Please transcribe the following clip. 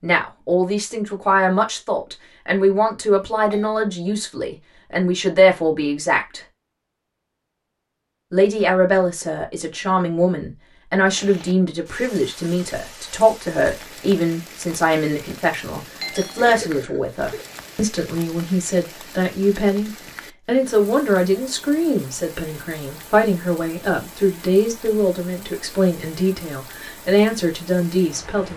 Now, all these things require much thought, and we want to apply the knowledge usefully, and we should therefore be exact. Lady Arabella, sir, is a charming woman, and I should have deemed it a privilege to meet her, to talk to her, even since I am in the confessional, to flirt a little with her. Instantly, when he said, "That you, Penny?" "And it's a wonder I didn't scream," said Penny Crane, fighting her way up through dazed bewilderment to explain in detail, an answer to Dundee's pelting